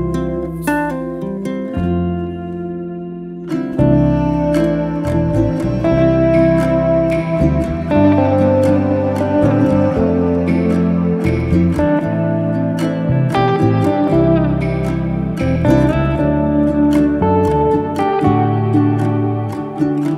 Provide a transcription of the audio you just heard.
(no speech)